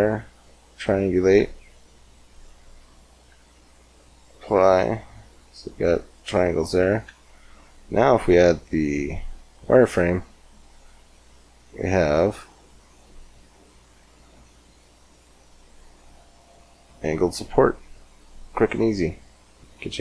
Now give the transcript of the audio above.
triangulate, apply, so we got triangles there. Now if we add the wireframe, we have angled support, quick and easy.